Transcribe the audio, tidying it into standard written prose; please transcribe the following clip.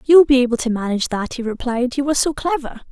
"You'll be able to manage that," he replied. "You were so clever."